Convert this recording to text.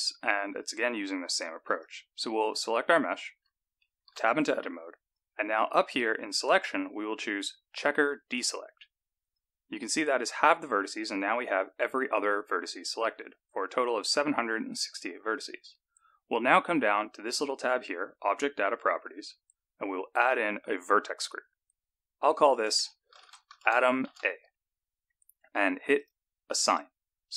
And it's again using the same approach. So we'll select our mesh, tab into edit mode, and now up here in selection, we will choose checker deselect. You can see that has halved the vertices, and now we have every other vertice selected, for a total of 768 vertices. We'll now come down to this little tab here, Object Data Properties, and we will add in a vertex group. I'll call this Atom A, and hit Assign.